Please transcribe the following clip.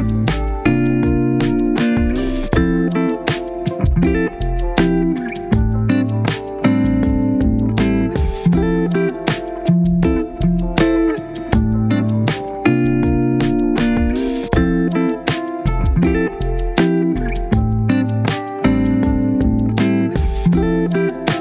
(no speech)